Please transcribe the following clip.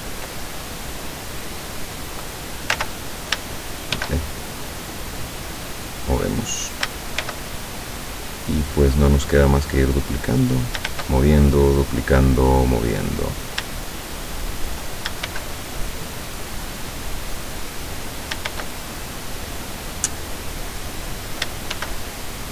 Movemos. Y pues no nos queda más que ir duplicando, moviendo, duplicando, moviendo.